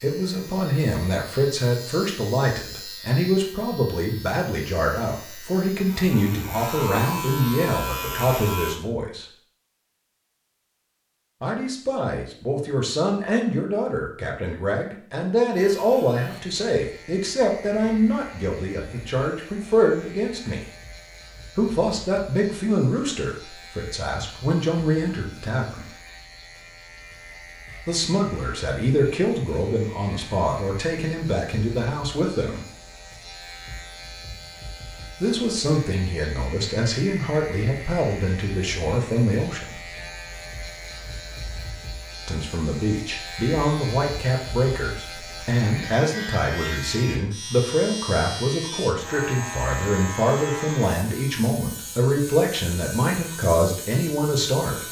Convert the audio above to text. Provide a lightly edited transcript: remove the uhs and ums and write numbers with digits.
It was upon him that Fritz had first alighted, and he was probably badly jarred up, for he continued to hop around and yell at the top of his voice. "I despise both your son and your daughter, Captain Gregg, and that is all I have to say, except that I am not guilty of the charge preferred against me." "Who fussed that big feelin' rooster?" Fritz asked when John re-entered the tavern. The smugglers had either killed Grogan on the spot or taken him back into the house with them. This was something he had noticed as he and Hartley had paddled into the shore from the ocean. From the beach, beyond the white-capped breakers, and as the tide was receding, the frail craft was of course drifting farther and farther from land each moment, a reflection that might have caused anyone to start,